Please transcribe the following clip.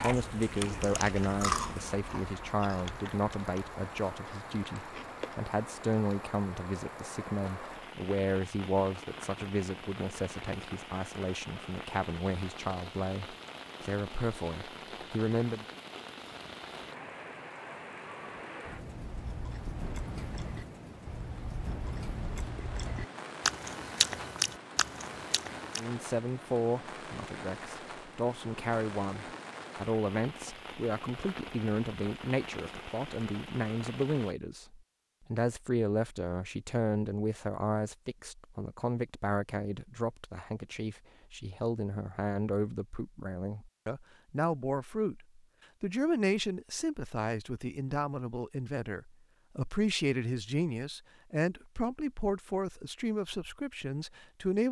Honest Vickers, though agonised for the safety of his child, did not abate a jot of his duty, and had sternly come to visit the sick man, aware as he was that such a visit would necessitate his isolation from the cabin where his child lay. Sarah Purfoy, he remembered. In 7-4, muttered Rex. Dawson carry 1. At all events, we are completely ignorant of the nature of the plot and the names of the ringleaders. And as Freya left her, she turned and with her eyes fixed on the convict barricade, dropped the handkerchief she held in her hand over the poop railing. Now bore fruit. The German nation sympathized with the indomitable inventor, appreciated his genius, and promptly poured forth a stream of subscriptions to enable